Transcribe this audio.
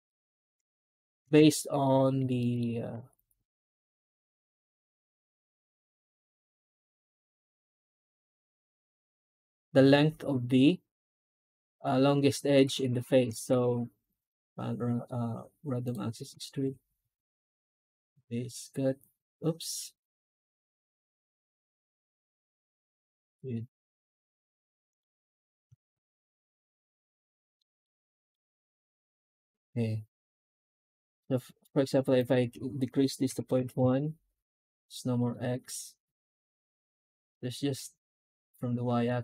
based on the length of the longest edge in the face. So random axis extrude base cut. Oops. Good. Okay. So for example, if I decrease this to 0.1, there's no more X. There's just from the Y-axis.